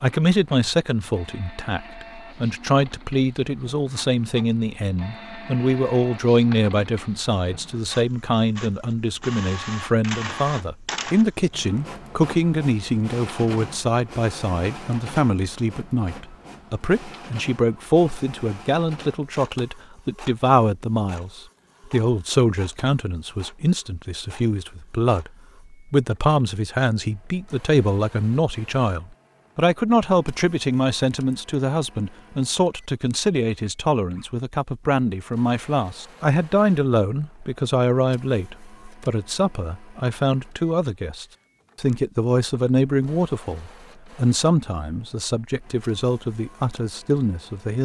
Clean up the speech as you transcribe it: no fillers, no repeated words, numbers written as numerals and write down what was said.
I committed my second fault in tact, and tried to plead that it was all the same thing in the end, and we were all drawing near by different sides to the same kind and undiscriminating friend and father. In the kitchen, cooking and eating go forward side by side, and the family sleep at night. A prick, and she broke forth into a gallant little trotlet that devoured the miles. The old soldier's countenance was instantly suffused with blood. With the palms of his hands he beat the table like a naughty child. But I could not help attributing my sentiments to the husband, and sought to conciliate his tolerance with a cup of brandy from my flask. I had dined alone, because I arrived late, but at supper I found 2 other guests. Think it the voice of a neighbouring waterfall, and sometimes the subjective result of the utter stillness of the hill.